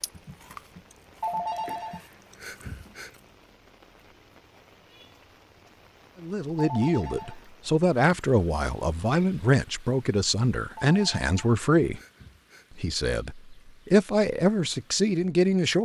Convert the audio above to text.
Little it yielded, so that after a while a violent wrench broke it asunder, and his hands were free. He said, "If I ever succeed in getting ashore,